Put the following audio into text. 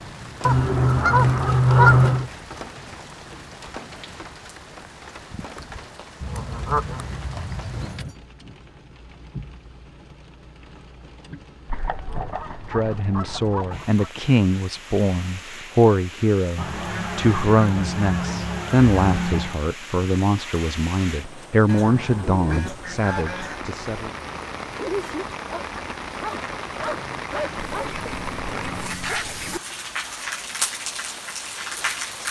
Dread him sore, and a king was born, hoary hero, to Hrone's nest. Then laughed his heart, for the monster was minded, ere morn should dawn, savage, to settle.